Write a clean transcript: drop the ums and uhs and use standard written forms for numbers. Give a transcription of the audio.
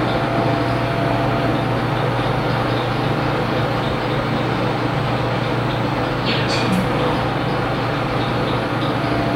(no speech)